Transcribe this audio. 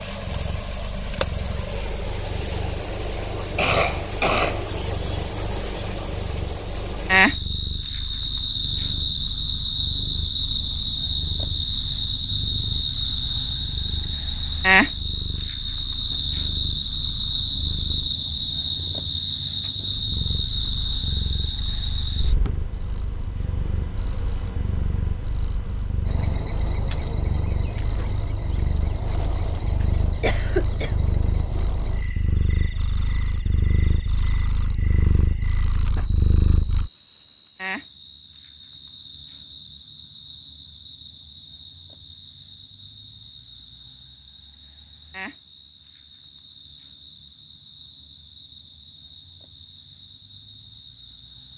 (no speech)